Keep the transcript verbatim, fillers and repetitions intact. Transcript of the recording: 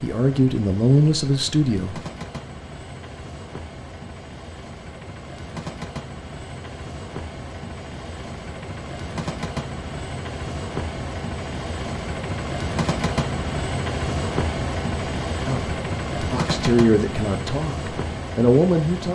He argued in the loneliness of his studio. A fox terrier that cannot talk, and a woman who talks.